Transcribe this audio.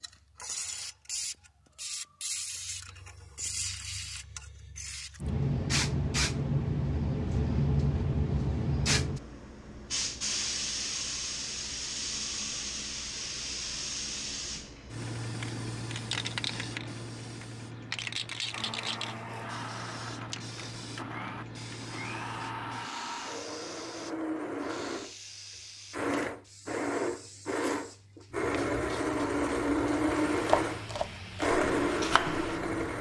(no speech)